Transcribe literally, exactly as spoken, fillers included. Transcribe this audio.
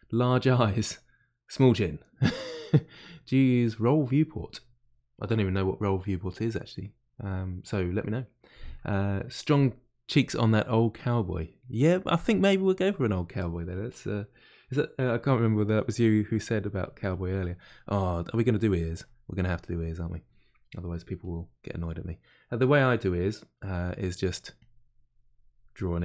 Large eyes, small chin. Do you use roll viewport? I don't even know what roll viewport is actually. Um, so let me know. Uh, strong cheeks on that old cowboy. Yeah, I think maybe we'll go for an old cowboy there. That's uh, is that? Uh, I can't remember whether that was you who said about cowboy earlier. Oh, are we going to do ears? We're going to have to do ears, aren't we? Otherwise, people will get annoyed at me. Uh, the way I do ears uh, is just draw an